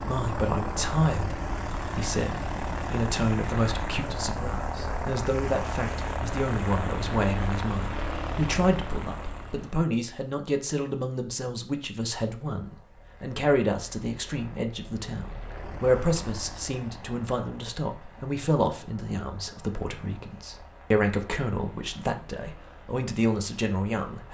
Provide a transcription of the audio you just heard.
"My, but I'm tired," he said, in a tone of the most acute surprise, as though that fact was the only one that was weighing on his mind. We tried to pull up, but the ponies had not yet settled among themselves which of us had won, and carried us to the extreme edge of the town, where a precipice seemed to invite them to stop, and we fell off into the arms of the Porto Ricans. The rank of colonel, which that day, owing to the illness of General Young,